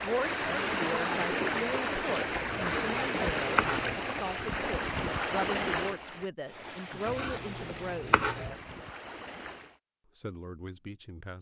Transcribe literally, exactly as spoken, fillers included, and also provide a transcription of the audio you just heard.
Wards are cured by steaming pork and throwing over a pot of salted pork, rubbing the warts with it and throwing it into the brose, said Lord Wisbeach in passing.